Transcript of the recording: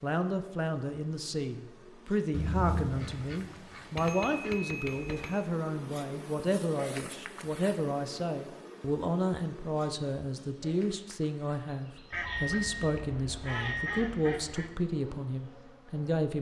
Flounder, flounder in the sea, prithee hearken unto me. My wife Ilsebil will have her own way, whatever I wish, whatever I say. I will honour and prize her as the dearest thing I have. As he spoke in this way, the good dwarfs took pity upon him, and gave him